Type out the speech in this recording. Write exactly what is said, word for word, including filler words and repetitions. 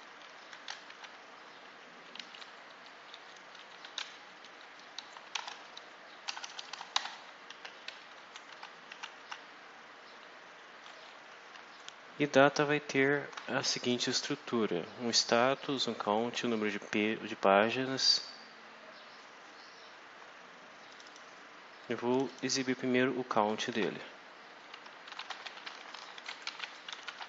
E data vai ter a seguinte estrutura: um status, um count, o número de, p, de páginas. Eu vou exibir primeiro o count dele.